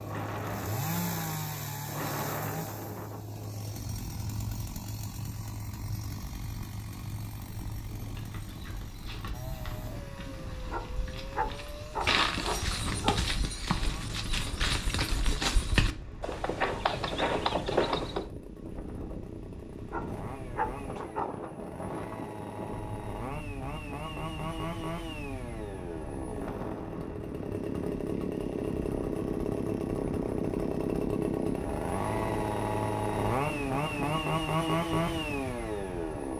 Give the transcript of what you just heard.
(no speech)